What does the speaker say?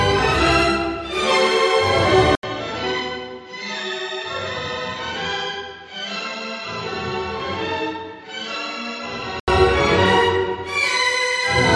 (no speech)